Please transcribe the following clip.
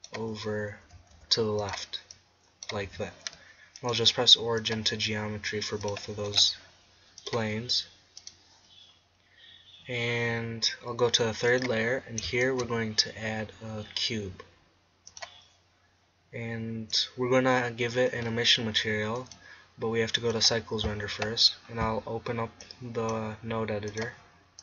over to the left, like that. I'll just press origin to geometry for both of those planes. And I'll go to the third layer, and here we're going to add a cube. And we're going to give it an emission material, but we have to go to Cycles Render first. And I'll open up the node editor.